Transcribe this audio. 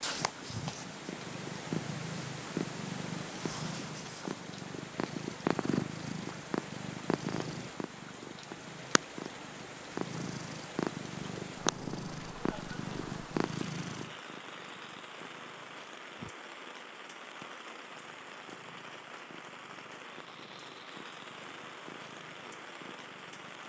(no speech)